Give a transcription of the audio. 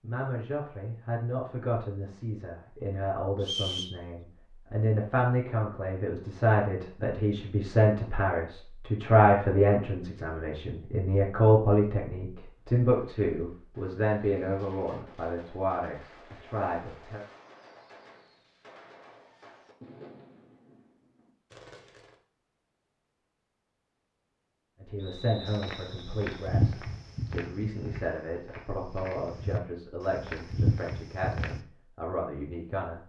Mama Joffre had not forgotten the Caesar in her oldest son's name, and in a family conclave it was decided that he should be sent to Paris to try for the entrance examination in the École Polytechnique. Timbuktu was then being overrun by the Tuaregs, a tribe of terrorists. And he was sent home for complete rest. He had recently said of it, apropos of Joffre's election to the French Academy, a rather unique honour.